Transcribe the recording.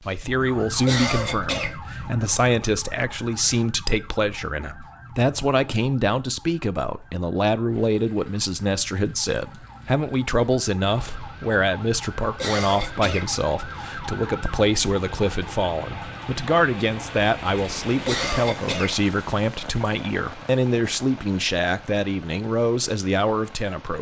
My theory will soon be confirmed, and the scientist actually seemed to take pleasure in it. That's what I came down to speak about, and the lad related what Mrs. Nestor had said. Haven't we troubles enough? Whereat Mr. Parker went off by himself to look at the place where the cliff had fallen. But to guard against that, I will sleep with the telephone receiver clamped to my ear. And in their sleeping shack that evening rose as the hour of 10 approached.